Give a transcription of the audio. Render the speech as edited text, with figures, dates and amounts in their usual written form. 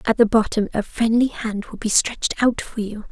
At the bottom, a friendly hand will be stretched out for you.